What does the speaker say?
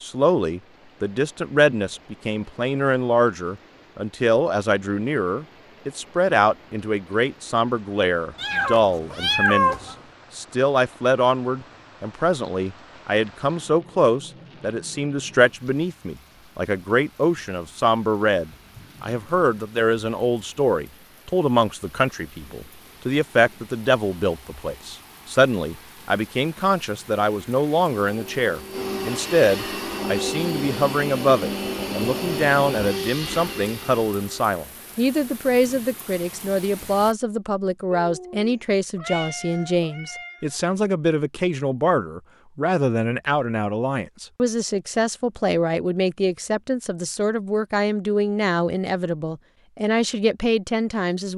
Slowly, the distant redness became plainer and larger until, as I drew nearer, it spread out into a great somber glare, dull and tremendous. Still I fled onward, and presently I had come so close that it seemed to stretch beneath me, like a great ocean of somber red. I have heard that there is an old story, told amongst the country people, to the effect that the devil built the place. Suddenly, I became conscious that I was no longer in the chair. Instead, I seemed to be hovering above it, and looking down at a dim something huddled in silence. Neither the praise of the critics nor the applause of the public aroused any trace of jealousy in James. It sounds like a bit of occasional barter, rather than an out-and-out alliance. He was a successful playwright would make the acceptance of the sort of work I am doing now inevitable, and I should get paid 10 times as